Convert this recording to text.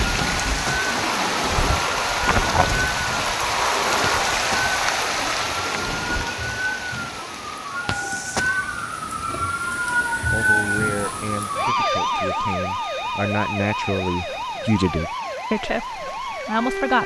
Although rare and difficult to attain, are not naturally fugitive. Here, Chip. I almost forgot.